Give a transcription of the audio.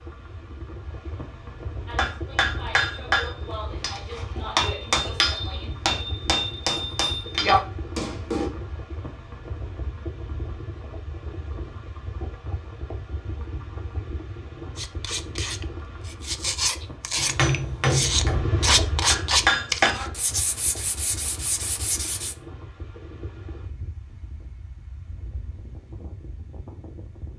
Yep.